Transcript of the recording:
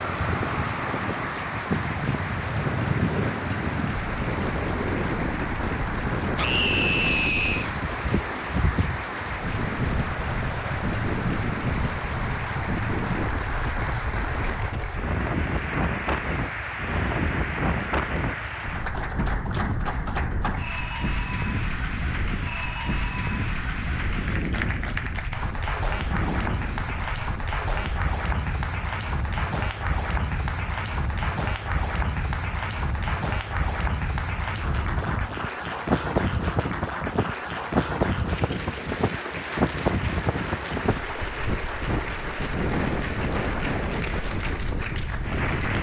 (no speech)